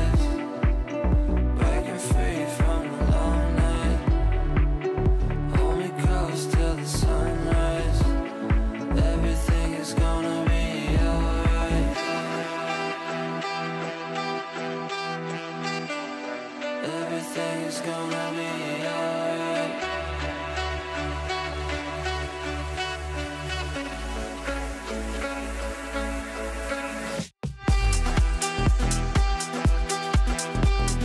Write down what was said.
(no speech)